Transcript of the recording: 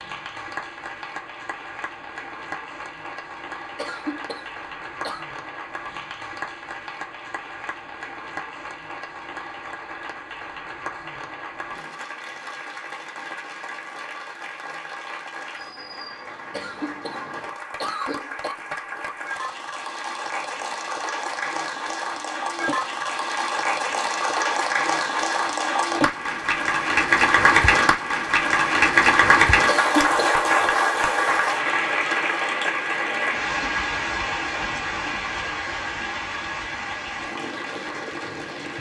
(no speech)